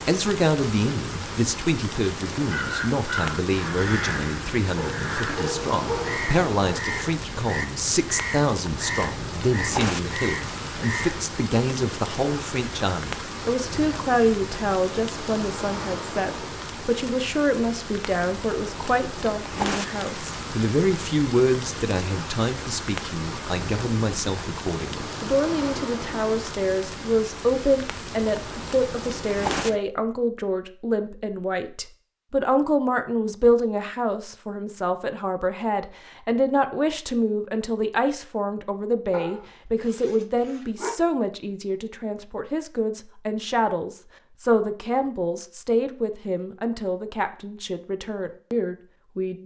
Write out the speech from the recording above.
As regarded the enemy, this 23rd Dragoons, not, I believe, originally 350 strong, paralysed a French column 6,000 strong, then ascending the hill, and fixed the gaze of the whole French army. It was too cloudy to tell just when the sun had set, but you were sure it must be down, for it was quite dark in the house. In the very few words that I had time for speaking, I governed myself accordingly. The door leading to the tower stairs was open, and at the foot of the stairs lay Uncle George, limp and white. But Uncle Martin was building a house for himself at Harbour Head, and did not wish to move until the ice formed over the bay, because it would then be so much easier to transport his goods and chattels. So the Campbells stayed with him until the captain should return. We